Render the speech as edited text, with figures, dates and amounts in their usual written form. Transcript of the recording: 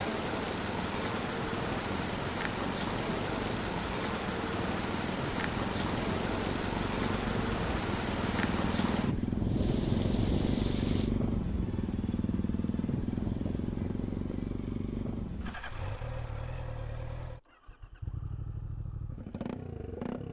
(no speech)